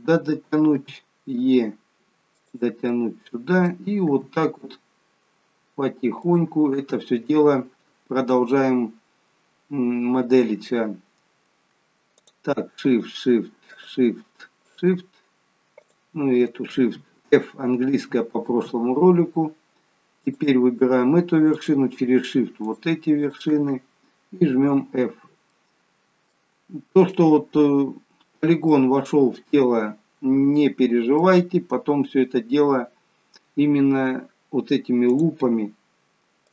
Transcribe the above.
дотянуть Е, дотянуть сюда. И вот так вот потихоньку это все дело продолжаем моделить. Так, Shift. Ну и эту Shift F английская по прошлому ролику. Теперь выбираем эту вершину, через Shift вот эти вершины и жмем F. То, что вот полигон вошел в тело, не переживайте, потом все это дело именно вот этими лупами